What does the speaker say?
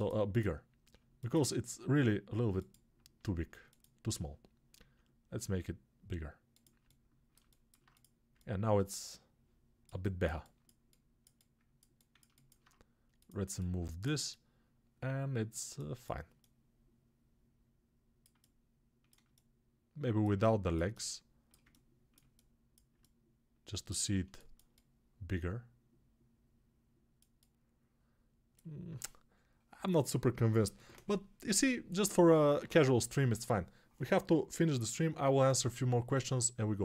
So bigger, because it's really a little bit too big, too small. Let's make it bigger. And now it's a bit better. Let's remove this, and it's fine. Maybe without the legs, just to see it bigger. I'm not super convinced, but you see, just for a casual stream, it's fine. We have to finish the stream. I will answer a few more questions and we go.